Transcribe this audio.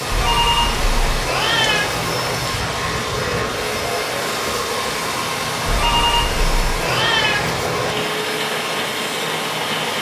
(no speech)